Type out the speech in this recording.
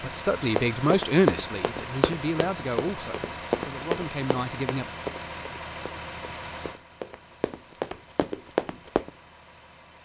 But Stuteley begged most earnestly that he should be allowed to go also, so that Robin came nigh to giving up.